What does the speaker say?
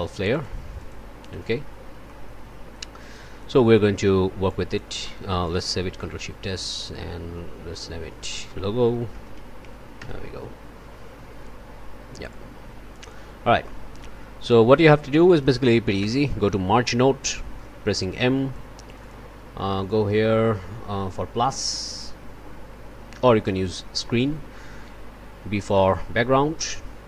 flare. Okay, so we're going to work with it. Let's save it, Ctrl+Shift+S, and let's name it logo. There we go. Yeah. Alright, so what you have to do is basically pretty easy. Go to Merge Node, pressing M, go here for plus, or you can use screen, B for background,